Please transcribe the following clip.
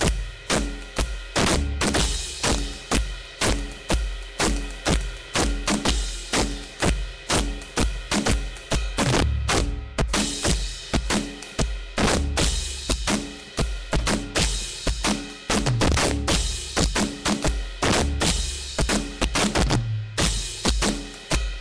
(no speech)